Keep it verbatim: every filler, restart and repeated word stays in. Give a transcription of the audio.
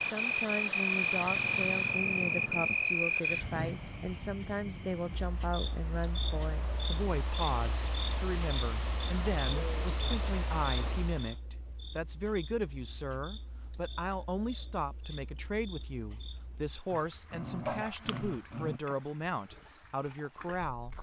Sometimes when your dog trails in near the pups you will get a fight, and sometimes they will jump out and run for it." The boy paused to remember, and then, with twinkling eyes, he mimicked, "That's very good of you, sir, but I'll only stop to make a trade with you. This horse and some cash to boot for a durable mount out of your corral